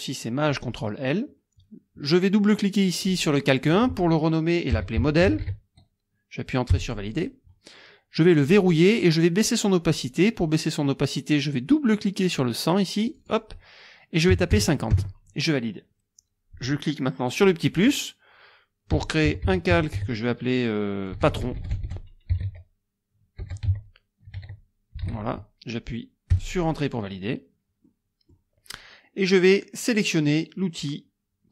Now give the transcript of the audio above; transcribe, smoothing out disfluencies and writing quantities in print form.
Si c'est mage, CTRL L. Je vais double-cliquer ici sur le calque 1 pour le renommer et l'appeler modèle. J'appuie Entrée sur Valider. Je vais le verrouiller et je vais baisser son opacité. Pour baisser son opacité, je vais double-cliquer sur le 100 ici, hop, et je vais taper 50. Et je valide. Je clique maintenant sur le petit plus pour créer un calque que je vais appeler patron. Voilà, j'appuie sur Entrée pour valider. Et je vais sélectionner l'outil